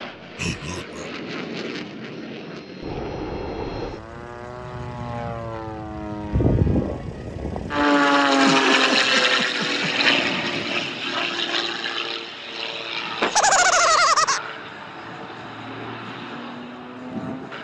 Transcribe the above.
(no speech)